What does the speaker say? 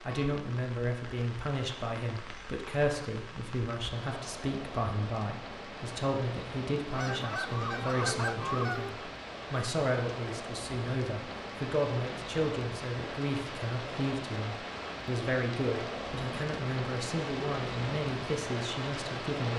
I do not remember ever being punished by him, but Kirsty, with whom I shall have to speak by and by, has told me that he did punish us when we were very small children. My sorrow, at least, was soon over, for God makes children so that grief cannot cleave to them. He was very good, but I cannot remember a single one of the many kisses she must have given me